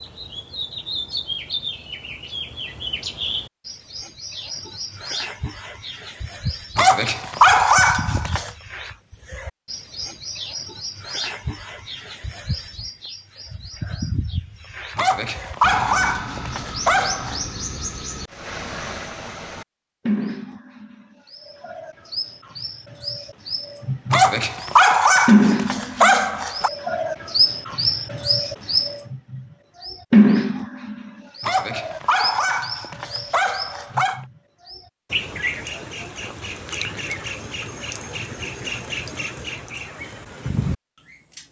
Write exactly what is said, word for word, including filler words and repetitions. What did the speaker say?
Weg. Weg. Weg.